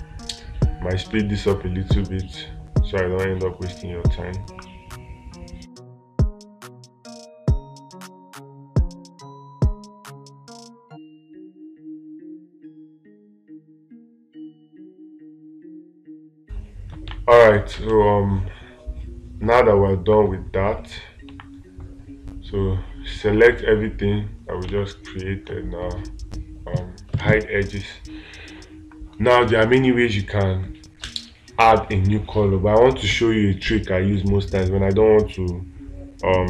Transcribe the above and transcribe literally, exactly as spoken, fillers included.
Might speed this up a little bit so I don't end up wasting your time. Alright, so um now that we're done with that, so select everything that we just created now, um, hide edges. Now there are many ways you can add a new color, but I want to show you a trick I use most times when I don't want to um,